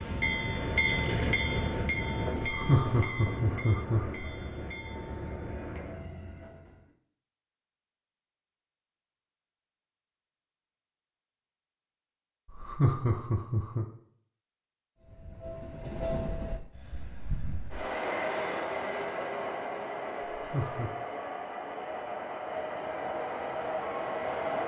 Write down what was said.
(no speech)